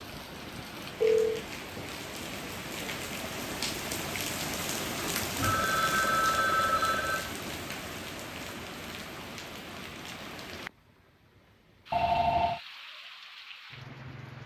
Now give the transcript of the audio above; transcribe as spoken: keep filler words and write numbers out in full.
(no speech)